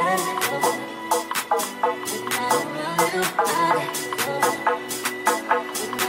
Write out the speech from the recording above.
(no speech)